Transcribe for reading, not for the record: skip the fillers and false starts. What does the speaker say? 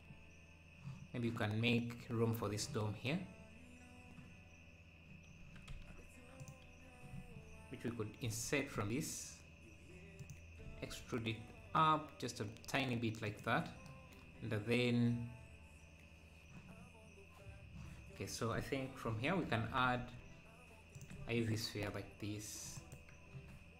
Maybe you can make room for this dome here, which we could insert from this, extrude it up just a tiny bit like that, and then okay, so I think from here we can add a UV sphere like this,